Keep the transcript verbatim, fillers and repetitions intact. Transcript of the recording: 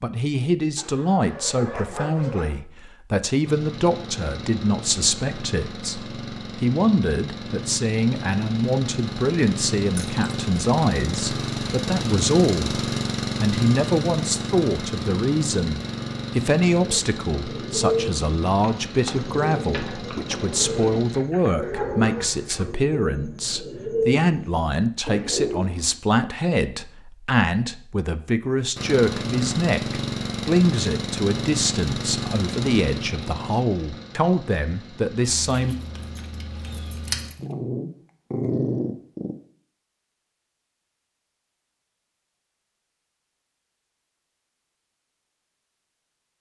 but he hid his delight so profoundly that even the doctor did not suspect it. He wondered at seeing an unwanted brilliancy in the captain's eyes, but that was all, and he never once thought of the reason. If any obstacle, such as a large bit of gravel, which would spoil the work, makes its appearance, the antlion takes it on his flat head and, with a vigorous jerk of his neck, flings it to a distance over the edge of the hole. Told them that this same